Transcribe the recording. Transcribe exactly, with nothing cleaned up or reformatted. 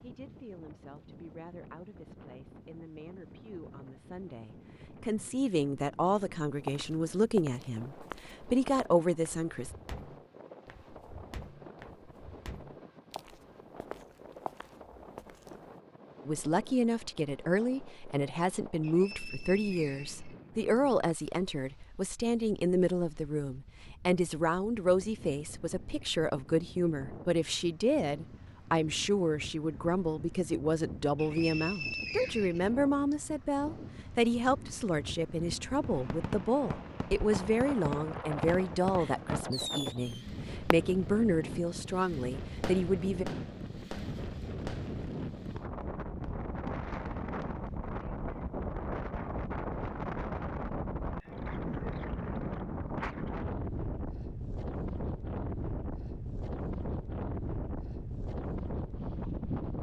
He did feel himself to be rather out of his place in the manor pew on the Sunday, conceiving that all the congregation was looking at him, but he got over this on Christmas. Was lucky enough to get it early, and it hasn't been moved for thirty years. The Earl, as he entered, was standing in the middle of the room, and his round, rosy face was a picture of good humor. But if she did, I'm sure she would grumble because it wasn't double the amount. "Don't you remember, Mama," said Belle, "that he helped his lordship in his trouble with the bull?" It was very long and very dull that Christmas evening, making Bernard feel strongly that he would be very